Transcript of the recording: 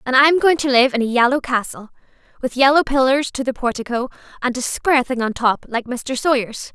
and I'm going to live in a yellow castle, with yellow pillars to the portico and a square thing on top like Mr. Sawyer's.